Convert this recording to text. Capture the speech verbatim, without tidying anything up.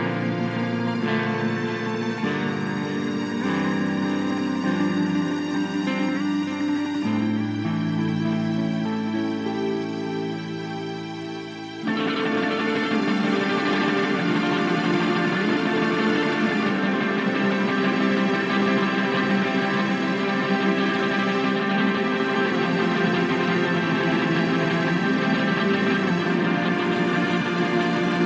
(no speech)